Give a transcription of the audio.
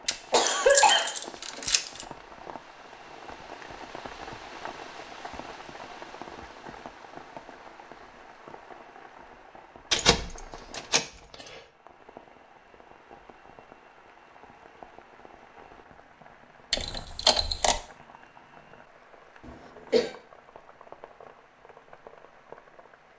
(no speech)